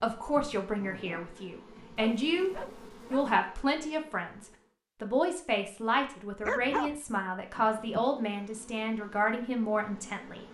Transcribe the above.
Of course you'll bring her here with you, and you'll have plenty of friends." The boy's face lighted with a radiant smile that caused the old man to stand regarding him more intently.